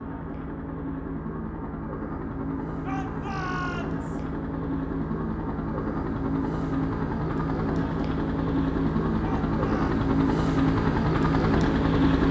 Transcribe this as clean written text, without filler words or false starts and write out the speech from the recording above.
(no speech)